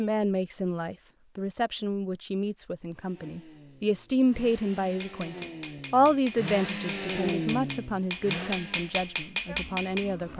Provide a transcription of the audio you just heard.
a man makes in life, the reception which he meets with in company, the esteem paid him by his acquaintance, all these advantages depend as much upon his good sense and judgment as upon any other